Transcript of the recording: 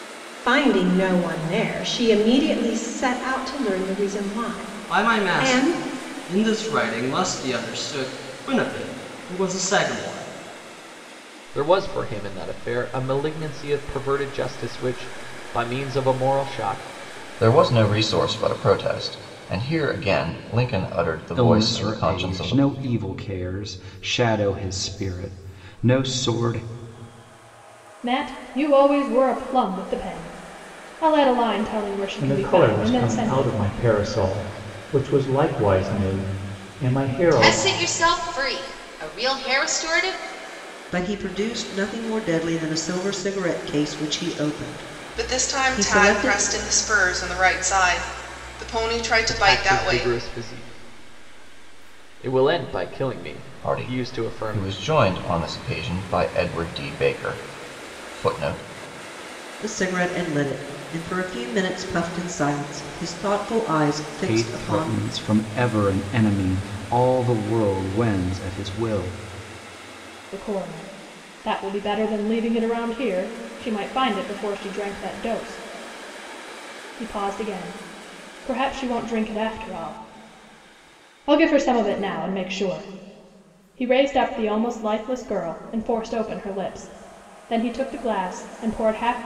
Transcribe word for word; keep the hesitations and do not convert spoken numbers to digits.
Finding no one there, she immediately set out to learn the reason why. By my master, and in this writing must be understood Quinnipidd, who was a Sagamore. There was for him in that affair a malignancy of perverted justice which, by means of a moral shock, there was no resource but a protest. And here again Lincoln uttered the voice of the conscience of the... No evil cares shadow his spirit, no sword... Matt, you always were a plum with the pen. I'll add a line telling where she can be found, and then send it. And the color was coming out of my parasol, which was likewise new, and my hair... Test it yourself free. A real hair restorative? But he produced nothing more deadly than a silver cigarette case which he opened. But this time he Tad selected... pressed in the spurs on the right side. The pony tried to bite that way. Physique. It will end by killing me, Hardy, he used to affirm. He was joined on this occasion by Edward D. Baker. Footnote. The cigarette and lit it, and for a few minutes puffed in silence, his thoughtful eyes fixed Hate upon threatens from ever an enemy, all the world wends at his will. The coroner. That will be better than leaving it around here. She might find it before she drank that dose. He paused again. Perhaps she won't drink it after all. I'll give her some of it now and make sure. He raised up the almost lifeless girl and forced open her lips. Then he took the glass and poured half